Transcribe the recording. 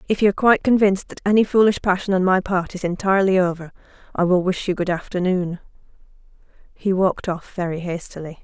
If you're quite convinced that any foolish passion on my part is entirely over, I will wish you good afternoon." He walked off very hastily.